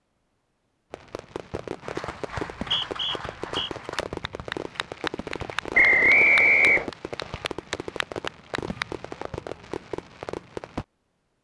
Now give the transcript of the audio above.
(no speech)